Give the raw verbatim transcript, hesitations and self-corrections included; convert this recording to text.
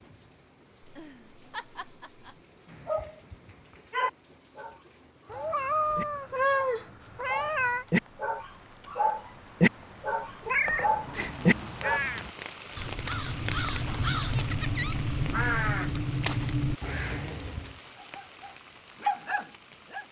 (no speech)